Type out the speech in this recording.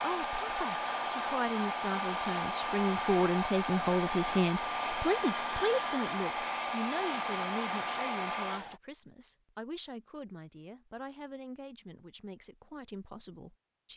"Oh, Papa," she cried in a startled tone, springing forward and taking hold of his hand. Please don't look. You know you said I need not show you until after Christmas." "I wish I could, my dear, but I have an engagement which makes it quite impossible."